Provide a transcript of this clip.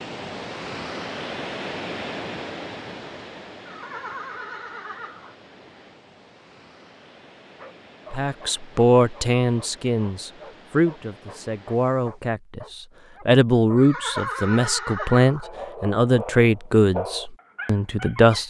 Pax boar tanned skins, fruit of the saguaro cactus, edible roots of the mescal plant, and other trade goods into the dust